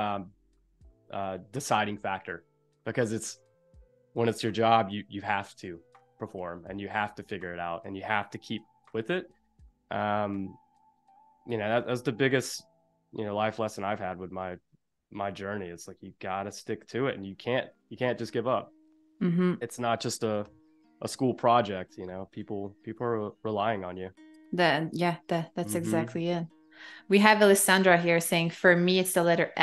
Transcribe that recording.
deciding factor, because when it's your job, you have to perform and you have to figure it out and you have to keep with it. That's the biggest, life lesson I've had with my journey. It's like, you got to stick to it, and you can't just give up. Mm-hmm. It's not just a school project, people are relying on you. That's mm-hmm. exactly it. We have Alessandra here saying, for me, it's the letter